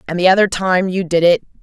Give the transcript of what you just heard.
And the other time you did it,